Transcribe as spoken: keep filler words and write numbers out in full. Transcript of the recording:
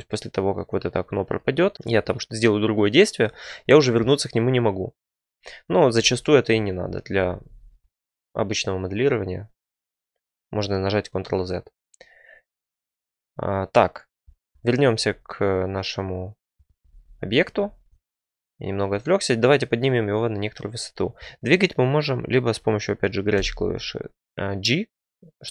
есть после того, как вот это окно пропадет, я там сделаю другое действие, я уже вернуться к нему не могу. Но зачастую это и не надо. Для обычного моделирования можно нажать контрол зет. А, так, вернемся к нашему объекту. Я немного отвлекся. Давайте поднимем его на некоторую высоту. Двигать мы можем либо с помощью, опять же, горячей клавиши G,